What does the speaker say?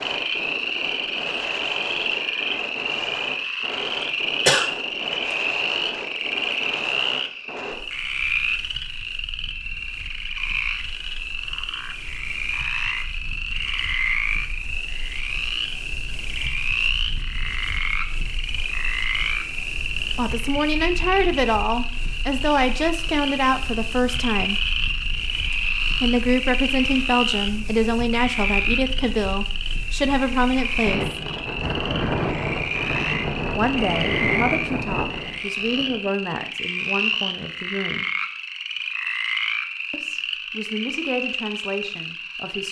This morning I'm tired of it all, as though I just found it out for the first time. In the group representing Belgium, it is only natural that Edith Cavil should have a prominent place. One day, Mother Tootop was reading a romance in one corner of the room. This was the mitigated translation of his